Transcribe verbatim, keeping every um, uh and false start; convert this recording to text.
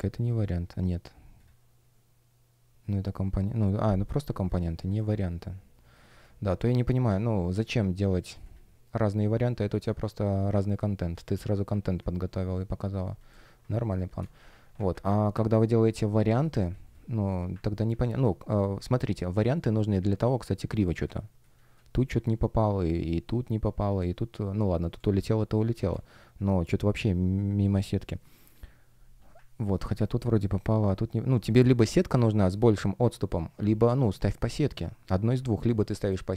Так, это не вариант, а нет. Ну, это компонент, ну, а, ну просто компоненты, не варианты. Да, то я не понимаю, ну, зачем делать разные варианты, это у тебя просто разный контент. Ты сразу контент подготовил и показала. Нормальный план. Вот, а когда вы делаете варианты, ну, тогда не понятно. Ну, э, смотрите, варианты нужны для того, кстати, криво что-то. Тут что-то не попало, и, и тут не попало, и тут, ну ладно, тут улетело, то улетело. Но что-то вообще мимо сетки. Вот, хотя тут вроде попало, а тут не... Ну, тебе либо сетка нужна с большим отступом, либо, ну, ставь по сетке. Одно из двух. Либо ты ставишь по